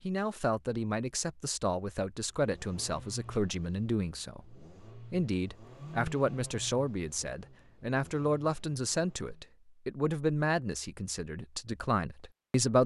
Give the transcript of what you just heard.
He now felt that he might accept the stall without discredit to himself as a clergyman in doing so. Indeed, after what Mr. Sorby had said, and after Lord Lufton's assent to it, it would have been madness, he considered, to decline it. He's about